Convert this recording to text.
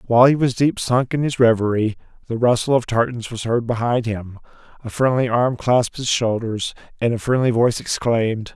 While he was deep sunk in his reverie, the rustle of tartans was heard behind him. A friendly arm clasped his shoulders, and a friendly voice exclaimed,